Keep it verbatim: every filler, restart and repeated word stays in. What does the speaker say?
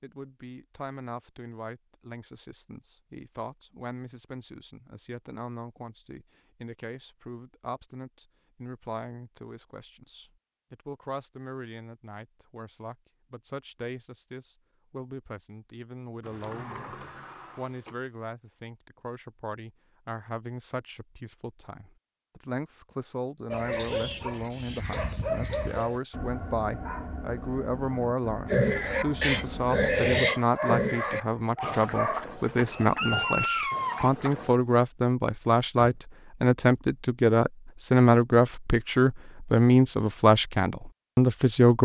It would be time enough to invite Leng's assistance, he thought, when Missus Bensusan, as yet an unknown quantity in the case, proved obstinate in replying to his questions. It will cross the meridian at night, worse luck, but such days as this will be pleasant, even with a low moon. One is very glad to think the Crosier party are having such a peaceful time. At length Clissold and I were left alone in the hut, and as the hours went by, I grew ever more alarmed. Susan foresaw that he was not likely to have much trouble with this mountain of flesh. Ponting photographed them by flashlight and attempted to get a cinematograph picture by means of a flash candle. And the physiograph